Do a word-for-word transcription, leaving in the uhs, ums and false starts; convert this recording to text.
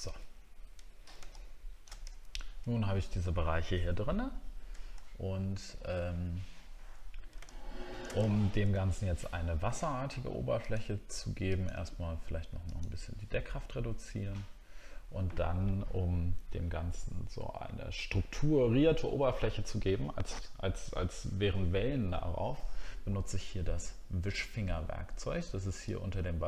So. Nun habe ich diese Bereiche hier drin und ähm, um dem Ganzen jetzt eine wasserartige Oberfläche zu geben, erstmal vielleicht noch, noch ein bisschen die Deckkraft reduzieren und dann, um dem Ganzen so eine strukturierte Oberfläche zu geben, als, als, als wären Wellen darauf, benutze ich hier das Wischfingerwerkzeug. Das ist hier unter dem